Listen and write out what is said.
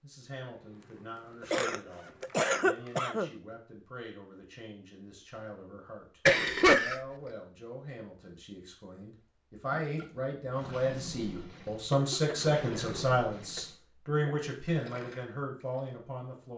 Mrs. Hamilton could not understand it all. Many a night she wept and prayed over the change in this child of her heart. "Well, well, Joe Hamilton," she exclaimed, "if I ain't right down glad to see you." Some 6 seconds of silence, during which a pin might have been heard falling upon the floor.